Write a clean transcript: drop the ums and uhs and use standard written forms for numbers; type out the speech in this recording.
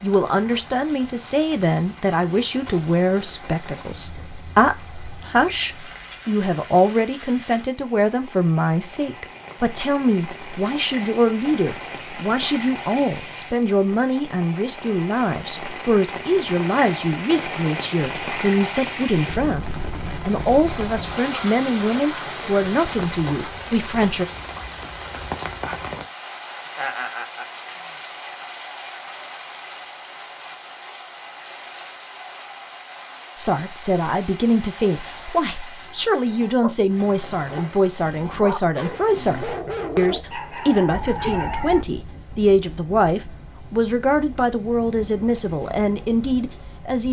You will understand me to say, then, that I wish you to wear spectacles. Ah, hush! You have already consented to wear them for my sake. But tell me, why should your leader, why should you all spend your money and risk your lives? For it is your lives you risk, messieurs, when you set foot in France. And all for us French men and women who are nothing to you. We French are... Sartre, said I, beginning to faint. Why, surely you don't say Moissart and Voissart and Croissart and Froissart. Years, even by 15 or 20, the age of the wife, was regarded by the world as admissible, and indeed as